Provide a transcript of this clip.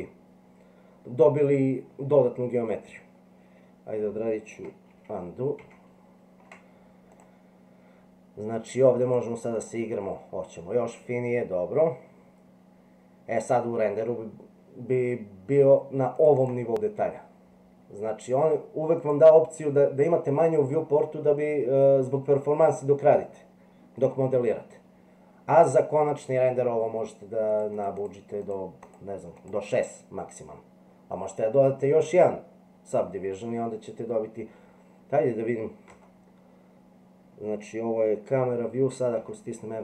dobili dodatnu geometriju. Ajde, odradit ću undo. Znači ovdje možemo sada da se igramo, hoćemo još finije, dobro. Sad u renderu bi bio na ovom nivou detalja. Znači on uvek vam da opciju da imate manje u viewportu da bi zbog performansi dok radite, dok modelirate. A za konačni render ovo možete da nabuđite do, ne znam, do 6 maksimalno. A možete da dodate još jedan subdivision i onda ćete dobiti, hajde da vidim. Znači ovo je camera view, sad ako stisnem